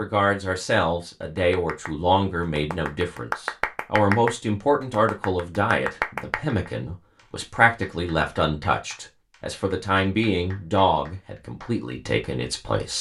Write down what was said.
regards ourselves, a day or two longer made no difference. Our most important article of diet, the pemmican, was practically left untouched, as for the time being, dog had completely taken its place.